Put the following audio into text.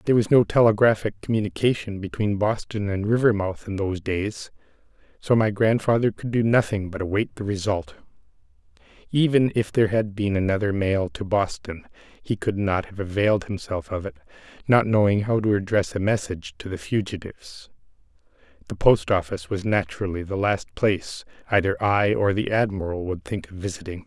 There was no telegraphic communication between Boston and Rivermouth in those days, so my grandfather could do nothing but await the result. Even if there had been another mail to Boston, he could not have availed himself of it, not knowing how to address a message to the fugitives. The post office was naturally the last place either I or the Admiral would think of visiting.